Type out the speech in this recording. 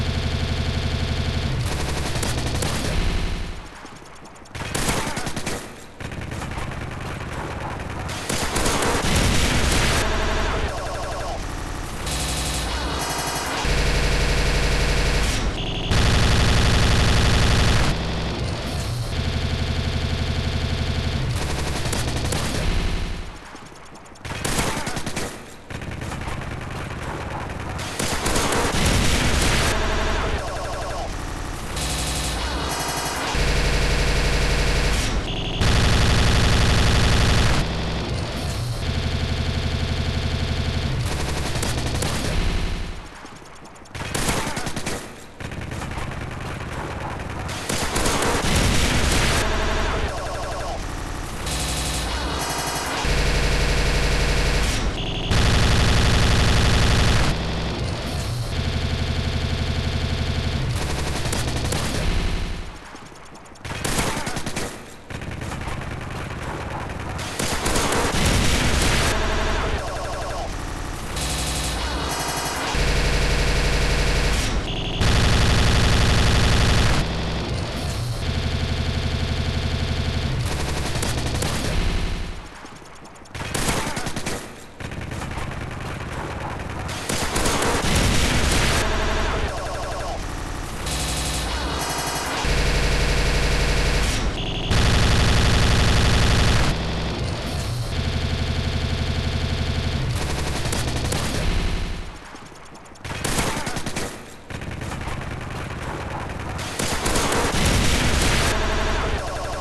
(no speech)